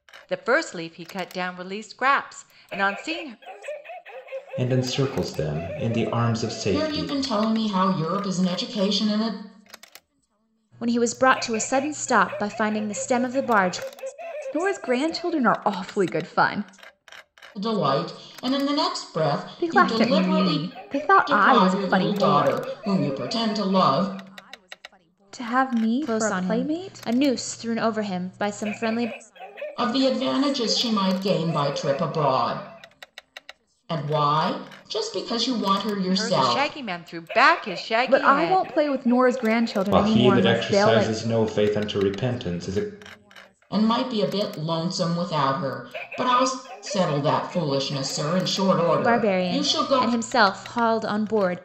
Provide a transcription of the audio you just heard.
The first leaf he cut down released Scraps, and on seeing her... and encircles them in the arms of safety. Here you've been telling me how Europe is an education and a... When he was brought to a sudden stop by finding the stem of the barge. Nora's grandchildren are awfully good fun. Delight, and in the next breath, they laughed at me. They thought I was a funny daughter, whom you pretend to love. To have me close for a playmate? A noose thrown over him by some friendly... of the advantages she might gain by trip abroad. And why? Just because you want her yourself. The Shaggy Man threw back his shaggy head. But I won't play with Nora's grandchildren anymore. He that exercises no faith unto repentance is a... and might be a bit lonesome without her. But I'll settle that foolishness, sir, in short order. Barbarian, you shall go... and himself hauled on board.